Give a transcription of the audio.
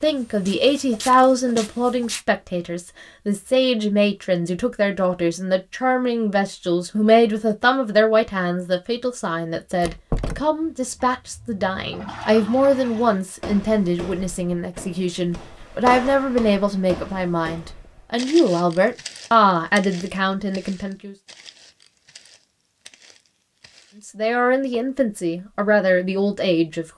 Think of the 80,000 applauding spectators, the sage matrons who took their daughters, and the charming vestals who made with the thumb of their white hands the fatal sign that said, "Come, dispatch the dying." I have more than once intended witnessing an execution, but I have never been able to make up my mind. And you, Albert? Ah, added the Count in a contemptuous... They are in the infancy, or rather the old age of